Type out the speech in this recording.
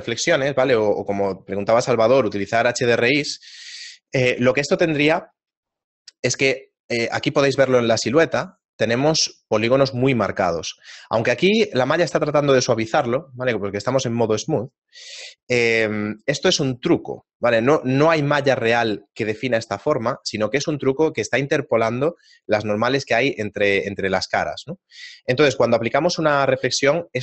reflexiones, ¿vale? O como preguntaba Salvador, utilizar HDRIs, lo que esto tendría es que, aquí podéis verlo en la silueta, tenemos polígonos muy marcados. Aunque aquí la malla está tratando de suavizarlo, ¿vale? Porque estamos en modo smooth. Esto es un truco, ¿vale? No hay malla real que defina esta forma, sino que es un truco que está interpolando las normales que hay entre las caras, ¿no? Entonces, cuando aplicamos una reflexión,